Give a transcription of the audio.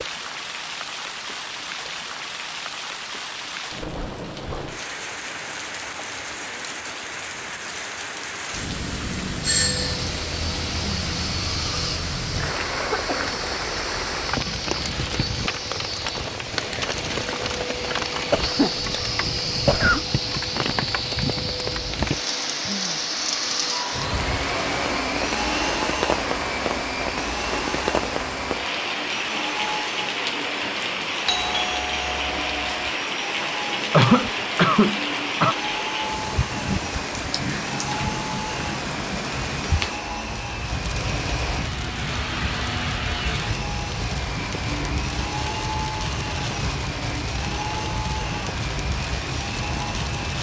(no speech)